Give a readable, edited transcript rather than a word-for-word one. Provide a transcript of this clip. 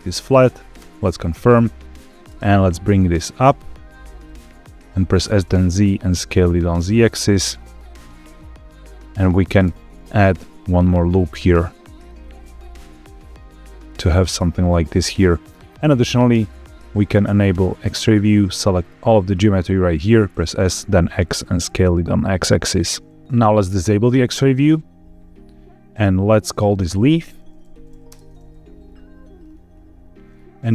this flat. Let's confirm, and let's bring this up and press S-Z and scale it on Z-axis. And we can add one more loop here to have something like this here. And additionally, we can enable X-ray view, select all of the geometry right here, press S, then X, and scale it on X-axis. Now let's disable the X-ray view, and let's call this leaf.